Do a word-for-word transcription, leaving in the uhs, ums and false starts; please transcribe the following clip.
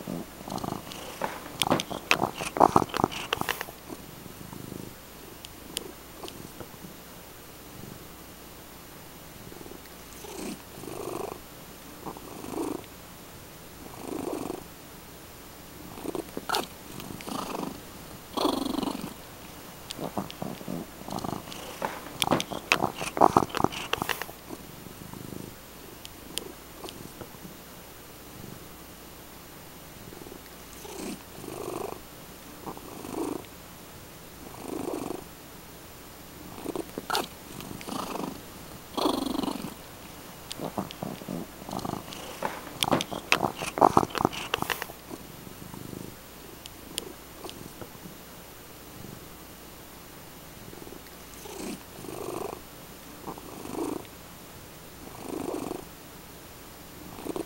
(no speech)